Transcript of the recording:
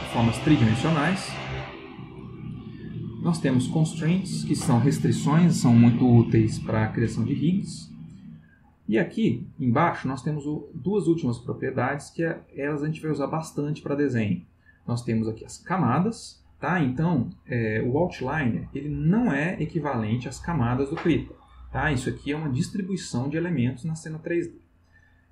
formas tridimensionais. Nós temos constraints, que são restrições, são muito úteis para a criação de rigs. E aqui embaixo nós temos duas últimas propriedades que elas a gente vai usar bastante para desenho. Nós temos aqui as camadas, tá? Então o outliner ele não é equivalente às camadas do Krita. Tá? Isso aqui é uma distribuição de elementos na cena 3D.